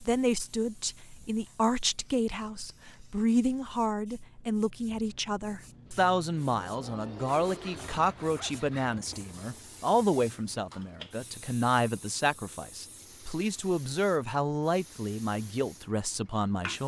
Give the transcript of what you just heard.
Then they stood in the arched gatehouse, breathing hard and looking at each other. 1,000 miles on a garlicky, cockroachy banana steamer, all the way from South America to connive at the sacrifice, pleased to observe how lightly my guilt rests upon my shoulders.